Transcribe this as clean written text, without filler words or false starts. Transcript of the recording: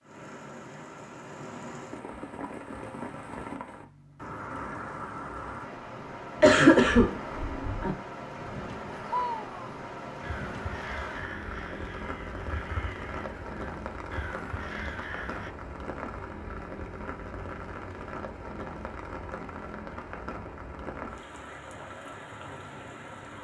(no speech)